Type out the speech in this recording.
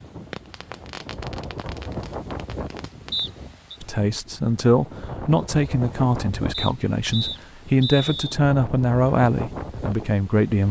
tastes until, not taking the cart into his calculations, he endeavoured to turn up a narrow alley and became greatly